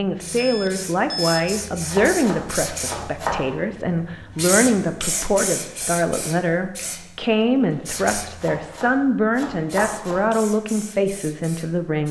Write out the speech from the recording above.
Sailors, likewise, observing the press of spectators and learning the purported scarlet letter, came and thrust their sunburnt and desperado-looking faces into the ring.